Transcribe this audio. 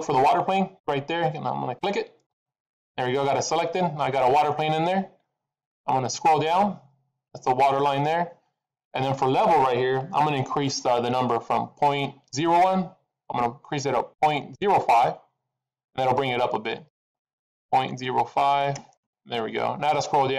for the water plane right there. And I'm going to click it. There we go. Got it selected. Now I got a water plane in there. I'm going to scroll down. That's the water line there. And then for level right here, I'm going to increase the number from 0.01. I'm going to increase it up 0.05. That'll bring it up a bit. 0.05. There we go. Now to scroll down.